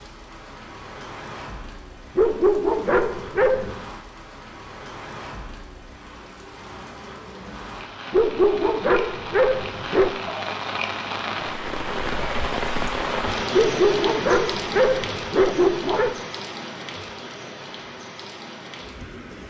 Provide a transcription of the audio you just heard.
(no speech)